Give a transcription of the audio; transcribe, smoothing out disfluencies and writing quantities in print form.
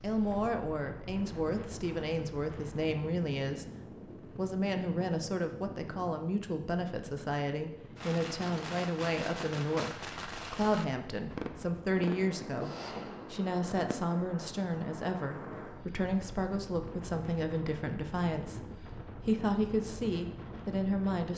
Elmore, or Ainsworth, Stephen Ainsworth, his name really is, was a man who ran a sort of what they call a mutual benefit society in a town right away up in the north, Cloudhampton, some 30 years ago. She now sat somber and stern as ever, returning Spargo's look with something of indifferent defiance. He thought he could see that in her mind a